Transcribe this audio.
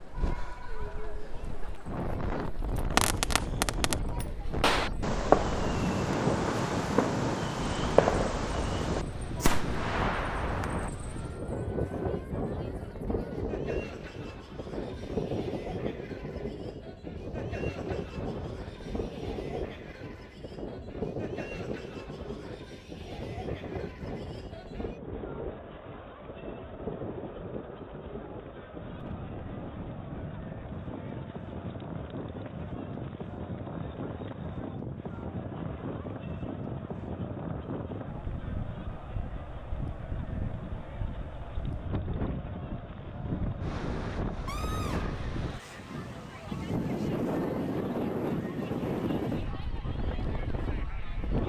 (no speech)